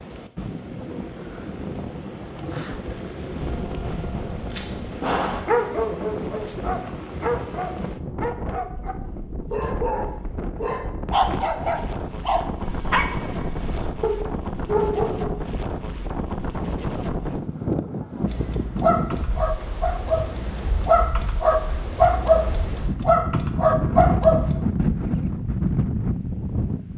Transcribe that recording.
(no speech)